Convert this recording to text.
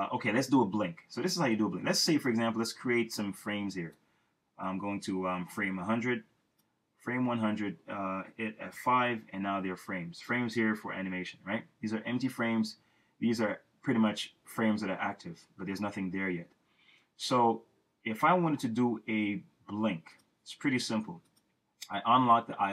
Okay, let's do a blink. So this is how you do a blink. Let's say, for example, let's create some frames here. I'm going to frame 100, frame 100, hit F5, and now they're frames. Frames here for animation, right? These are empty frames. These are pretty much frames that are active, but there's nothing there yet. So if I wanted to do a blink, it's pretty simple. I unlock the